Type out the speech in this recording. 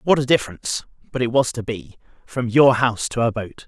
What a difference, but it was to be, from your house to our boat.